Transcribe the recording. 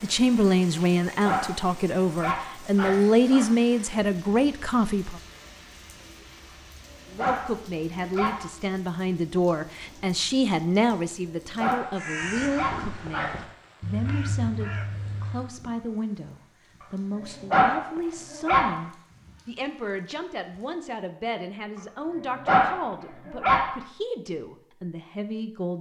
The chamberlains ran out to talk it over, and the ladies' maids had a great coffee party. The little cook maid had leave to stand behind the door, and she had now received the title of real cook maid. Then there sounded, close by the window, the most lovely song. The emperor jumped at once out of bed and had his own doctor called, but what could he do? And the heavy gold